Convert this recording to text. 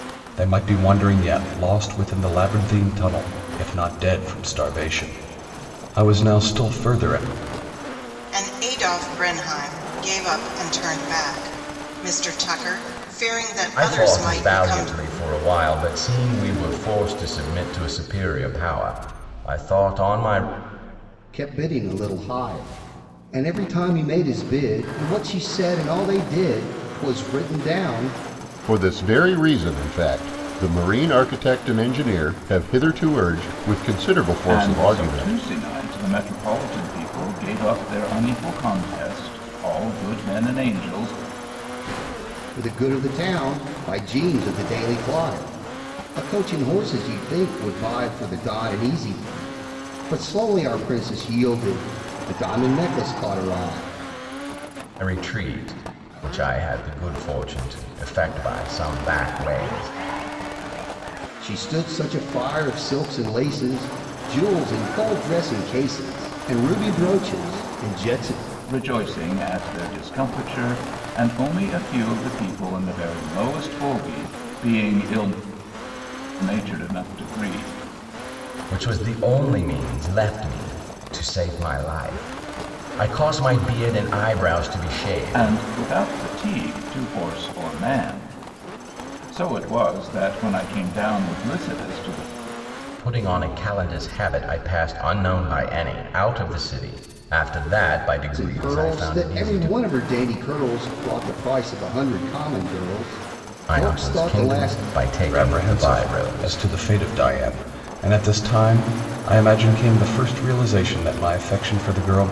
They might be wandering yet, lost within the labyrinthine tunnel, if not dead from starvation. I was now still further in. And Adolf Brenheim gave up and turned back. Mr. Tucker, fearing that others might valiantly for a while, but seeing we were forced to submit to a superior power, I thought on my... Kept bidding a little high. And every time he made his bid, and what she said and all they did was written down. For this very reason, in fact, the Marine architect and engineer have hitherto urged, with considerable force of argument. And Tuesday night, the metropolitan people gave up their unequal contest, all good men and angels, for the good of the town, by Jeans of the Daily Clyde. A coach and horses you'd think would vie for the God and Easy. But slowly our princess yielded. The diamond necklace caught her eye. A retreat, which I had the good fortune to effect by some back ways. She stood such a fire of silks and laces, jewels in gold dressing cases, and ruby brooches and jets rejoicing at their discomfiture, and only a few of the people in the very lowest fogey being ill-natured enough to grieve. Which was the only means left me to save my life. I caused my beard and eyebrows to be shaved. And without fatigue to horse or man. So it was that when I came down with Lycidas to the... Putting on a calendar's habit, I passed unknown by any, out of the city. After that, by degrees, I found it easy every one of her dainty curls brought the price of 100 common girls. Folks thought the last... by taking the by-road. As to the fate of Diane, and at this time, I imagine came the first realization that my affection for the girl